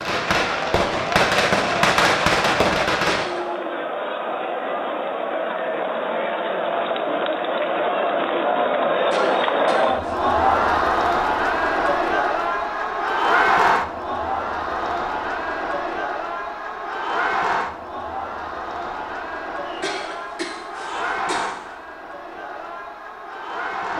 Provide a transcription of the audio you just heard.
(no speech)